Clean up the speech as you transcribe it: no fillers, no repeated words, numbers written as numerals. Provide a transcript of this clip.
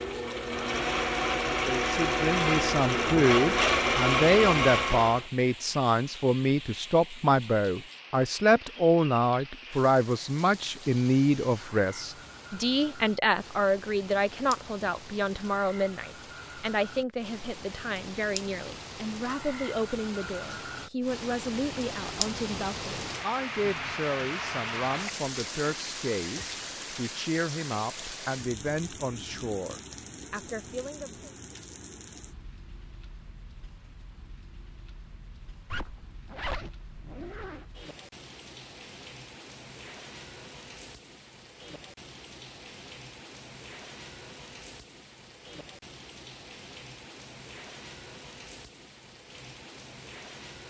They should bring me some food, and they on their part made signs for me to stop my boat. I slept all night, for I was much in need of rest. D and F are agreed that I cannot hold out beyond tomorrow midnight, and I think they have hit the time very nearly. And rapidly opening the door, he went resolutely out onto the balcony. I gave Cherry some rum from the Turk's case to cheer him up, and we went on shore. After feeling the pain,